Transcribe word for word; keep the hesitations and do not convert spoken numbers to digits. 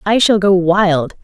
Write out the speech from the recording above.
I shall go wild.